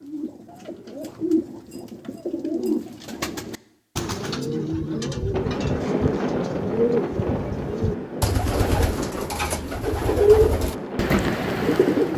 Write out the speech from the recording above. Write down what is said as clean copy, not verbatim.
(no speech)